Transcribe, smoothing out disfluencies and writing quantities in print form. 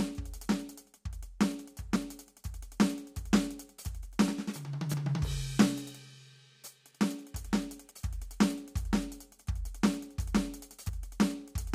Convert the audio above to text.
(no speech)